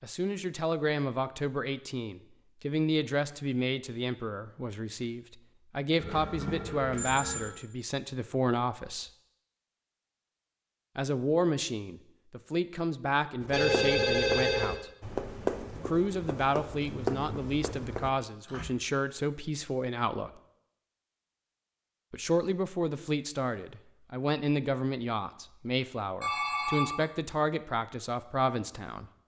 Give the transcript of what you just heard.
As soon as your telegram of October 18, giving the address to be made to the Emperor, was received, I gave copies of it to our ambassador to be sent to the Foreign Office. As a war machine, the fleet comes back in better shape than it went out. Cruise of the battle fleet was not the least of the causes which ensured so peaceful an outlook. But shortly before the fleet started, I went in the government yacht, Mayflower, to inspect the target practice off Provincetown.